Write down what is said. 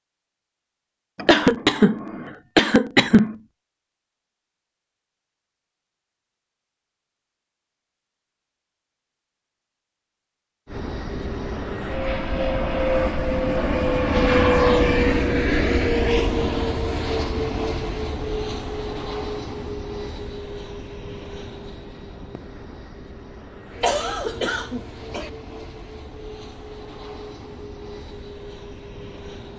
(no speech)